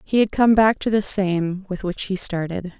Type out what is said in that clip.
He had come back to the same with which he started.